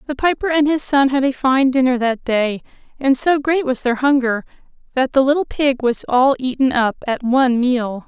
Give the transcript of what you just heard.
The piper and his son had a fine dinner that day, and so great was their hunger that the little pig was all eaten up at one meal.